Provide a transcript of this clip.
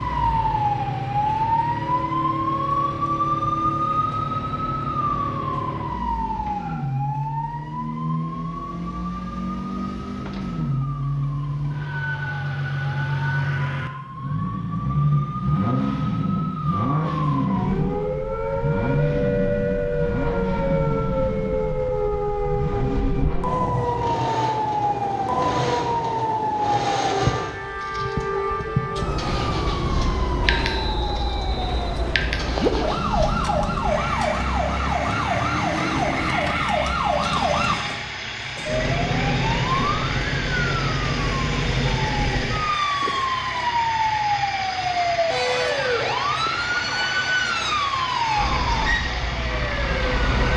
(no speech)